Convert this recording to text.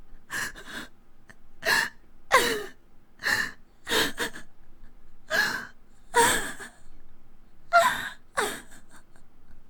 (no speech)